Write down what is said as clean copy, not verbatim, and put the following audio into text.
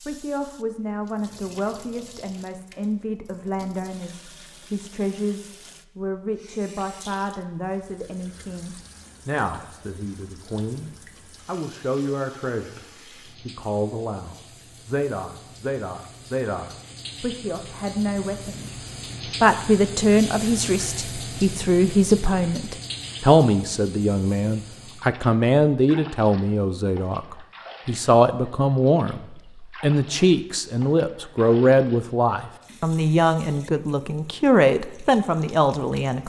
Frithiof was now one of the wealthiest and most envied of landowners. His treasures were richer by far than those of any king. "Now," said he to the queen, "I will show you our treasure." He called aloud, "Zadok, Zadok, Zadok." Frithiof had no weapon, but with a turn of his wrist he threw his opponent. "Tell me," said the young man. "I command thee to tell me, O Zadok." He saw it become warm, and the cheeks and lips grow red with life. From the young and good-looking curate than from the elderly and